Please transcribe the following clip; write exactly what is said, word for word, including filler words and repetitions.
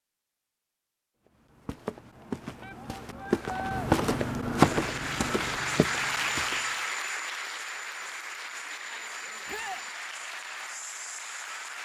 (no speech)